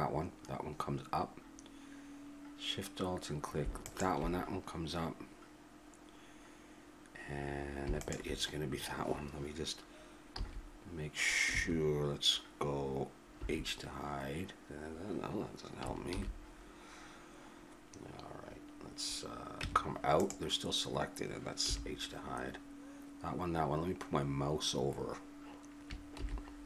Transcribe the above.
that one comes up. Shift Alt and click that one comes up. And I bet it's going to be that one. Let me just make sure. Let's go H to hide. No, that doesn't help me. Alright, let's come out. They're still selected, and that's H to hide. That one. Let me put my mouse over